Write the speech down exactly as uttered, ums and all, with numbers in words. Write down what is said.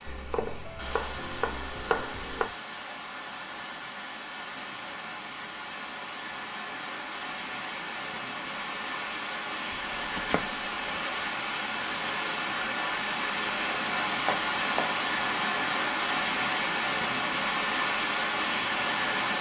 (no speech)